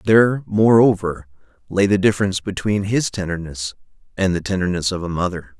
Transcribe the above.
There, moreover, lay the difference between his tenderness and the tenderness of a mother.